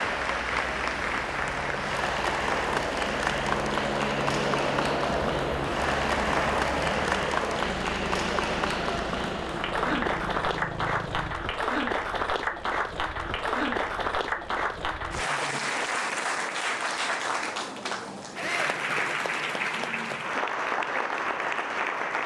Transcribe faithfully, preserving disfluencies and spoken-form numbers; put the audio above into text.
(no speech)